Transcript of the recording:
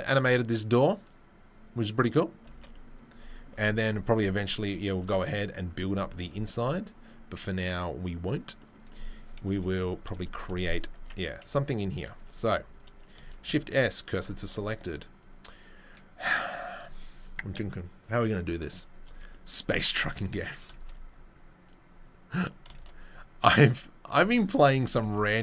animated this door, which is pretty cool. And then probably eventually, yeah, we'll go ahead and build up the inside. But for now, we won't. We will probably create, yeah, something in here. So, Shift S, cursor to selected. I'm thinking, how are we going to do this? Space Trucking Gang. I've been playing some random